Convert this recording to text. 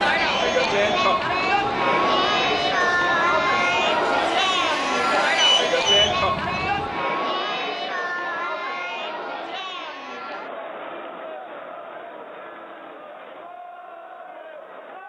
(no speech)